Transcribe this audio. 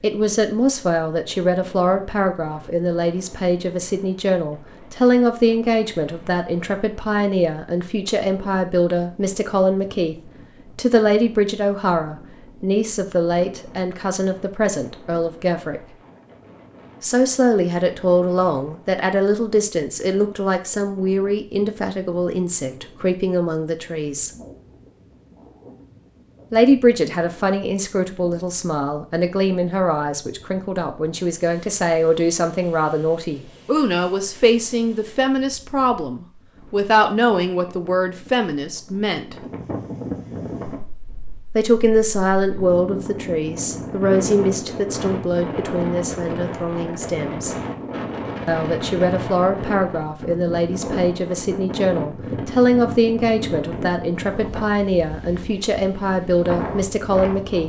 It was at Mossvale that she read a florid paragraph in the ladies' page of a Sydney journal, telling of the engagement of that intrepid pioneer and future empire builder, Mr. Colin McKeith, to the Lady Bridget O'Hara, niece of the late and cousin of the present Earl of Gaverick. So slowly had it toiled along that at a little distance it looked like some weary, indefatigable insect creeping among the trees. Lady Bridget had a funny, inscrutable little smile and a gleam in her eyes which crinkled up when she was going to say or do something rather naughty. Una was facing the feminist problem, without knowing what the word feminist meant. They took in the silent world of the trees, the rosy mist that still glowed between their slender thronging stems. That she read a florid paragraph in the ladies' page of a Sydney journal, telling of the engagement of that intrepid pioneer and future empire builder, Mr. Colin McKeith,